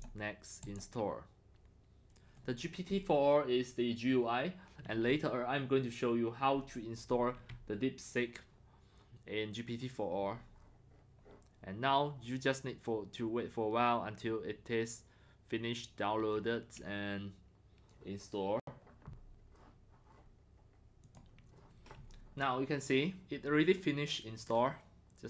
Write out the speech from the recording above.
Next, install. The GPT-4 is the GUI, and later I'm going to show you how to install the DeepSeek in GPT-4. And now you just need to wait for a while until it is finished, downloaded, and installed. Now you can see it already finished install.